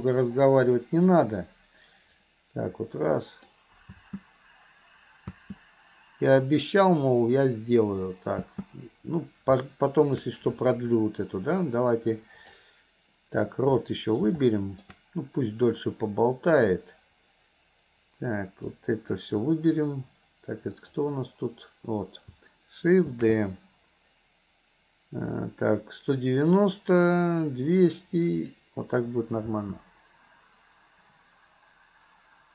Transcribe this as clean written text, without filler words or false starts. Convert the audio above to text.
разговаривать не надо. Так вот, раз. Я обещал, мол, я сделаю. Так. Ну, потом, если что, продлю вот эту, да. Давайте. Так, рот еще выберем. Ну, пусть дольше поболтает. Так, вот это все выберем. Так, это кто у нас тут? Вот. Shift-D. Так, 190, 200. Вот так будет нормально.